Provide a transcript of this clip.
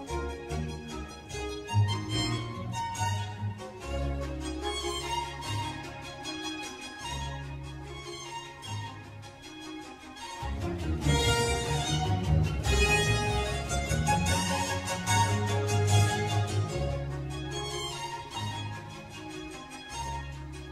(no speech)